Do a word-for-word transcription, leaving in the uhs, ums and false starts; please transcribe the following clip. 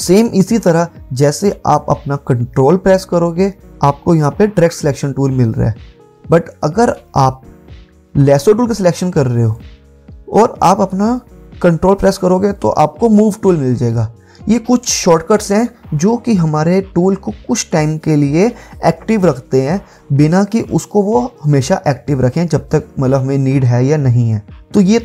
Same इसी तरह जैसे आप अपना कंट्रोल प्रेस करोगे आपको यहाँ पे डायरेक्ट सिलेक्शन टूल मिल रहा है, बट अगर आप लेसो टूल का सिलेक्शन कर रहे हो और आप अपना कंट्रोल प्रेस करोगे तो आपको मूव टूल मिल जाएगा। ये कुछ शॉर्टकट्स हैं जो कि हमारे टूल को कुछ टाइम के लिए एक्टिव रखते हैं, बिना कि उसको वो हमेशा एक्टिव रखें जब तक मतलब हमें नीड है या नहीं है। तो ये